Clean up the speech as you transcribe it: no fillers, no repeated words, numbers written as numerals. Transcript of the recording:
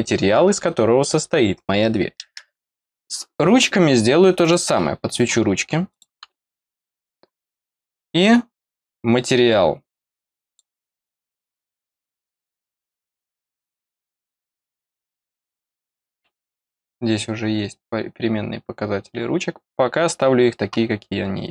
материал, из которого состоит моя дверь. С ручками сделаю то же самое. Подсвечу ручки. И материал. Здесь уже есть переменные показатели ручек. Пока оставлю их такие, какие они есть.